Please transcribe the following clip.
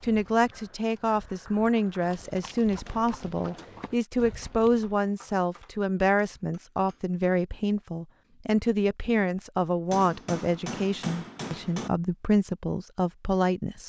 To neglect to take off this morning dress as soon as possible is to expose one's self to embarrassments often very painful, and to the appearance of a want of education of the principles of politeness.